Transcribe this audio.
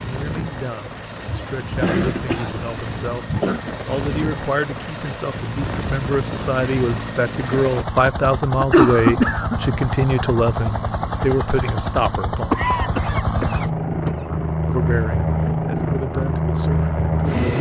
Nearly done. He stretched out no finger to help himself. All that he required to keep himself a decent member of society was that the girl 5,000 miles away should continue to love him. They were putting a stopper upon overbearing, as he would have done to a servant.